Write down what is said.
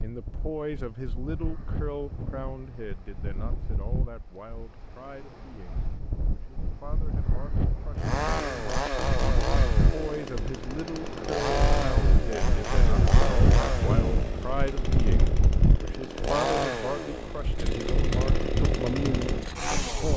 In the poise of his little curl-crowned head did there not sit all that wild pride of being which his father had hardly crushed in the poise of his little curl-crowned head did there not sit all that wild pride of being which his father had hardly crushed in his own heart?